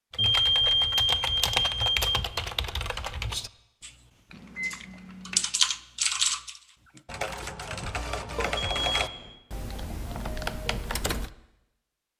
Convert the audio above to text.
(no speech)